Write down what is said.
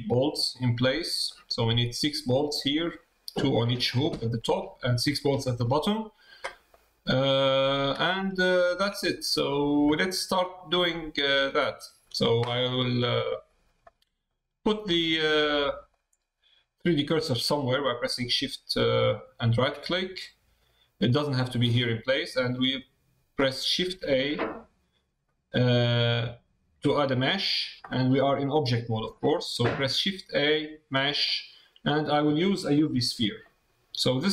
bolts in place. So we need 6 bolts here, 2 on each hook at the top and 6 bolts at the bottom. And that's it. So let's start doing that. So I will put the 3D cursor somewhere by pressing Shift and right click. It doesn't have to be here in place, and we press Shift A to add a mesh, and we are in object mode, of course. So press Shift A, mesh, and I will use a UV sphere. So this